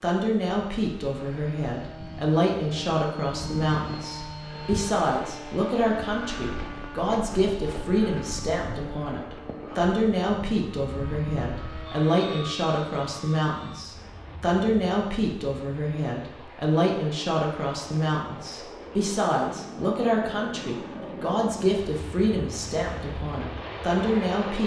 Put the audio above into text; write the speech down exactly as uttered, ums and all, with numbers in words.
Thunder now peaked over her head, and lightning shot across the mountains. Besides, look at our country. God's gift of freedom is stamped upon it. Thunder now peaked over her head, and lightning shot across the mountains. Thunder now peaked over her head, and lightning shot across the mountains. Besides, look at our country. God's gift of freedom is stamped upon it. Thunder now peaked